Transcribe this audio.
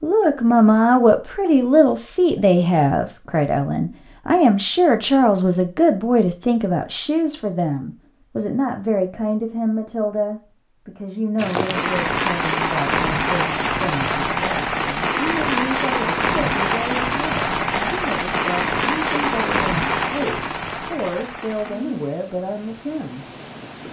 "Look, Mamma, what pretty little feet they have!" cried Ellen. "I am sure Charles was a good boy to think about shoes for them. Was it not very kind of him, Matilda? Because you know you sailed anywhere but on the Thames."